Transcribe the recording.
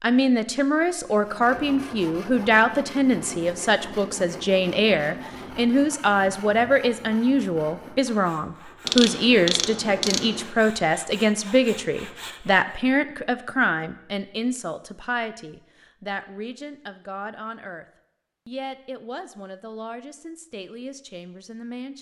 I mean the timorous or carping few who doubt the tendency of such books as Jane Eyre, in whose eyes whatever is unusual is wrong, whose ears detect in each protest against bigotry, that parent of crime and insult to piety, that regent of God on earth. Yet it was one of the largest and stateliest chambers in the mansion.